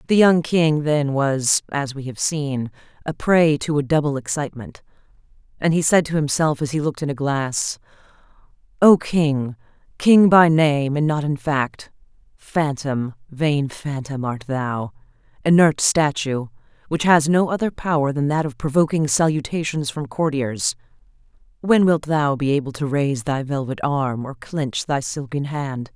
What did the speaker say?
The young king then was, as we have seen, a prey to a double excitement. And he said to himself as he looked in a glass, "O king, king by name and not in fact, phantom, vain phantom art thou, inert statue, which has no other power than that of provoking salutations from courtiers. When wilt thou be able to raise thy velvet arm or clench thy silken hand?